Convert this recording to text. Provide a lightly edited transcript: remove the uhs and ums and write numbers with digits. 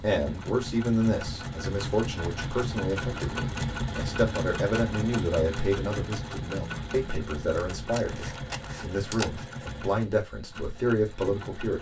And, worse even than this, as a misfortune which personally affected me, my stepmother evidently knew that I had paid another visit to the mill. Papers that are inspired in this room of blind deference to a theory of political purity.